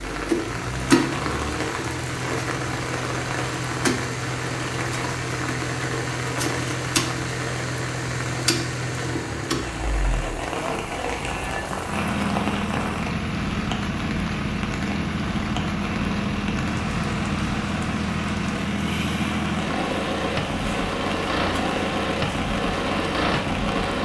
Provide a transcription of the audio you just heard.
(no speech)